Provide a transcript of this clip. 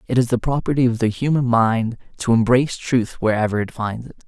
It is the property of the human mind to embrace truth wherever it finds it.